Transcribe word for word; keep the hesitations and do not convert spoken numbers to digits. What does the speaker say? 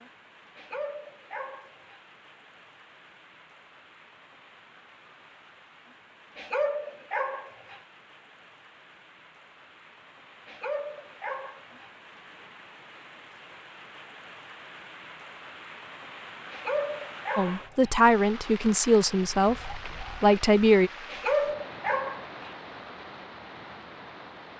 The tyrant who conceals himself, like Tiberius.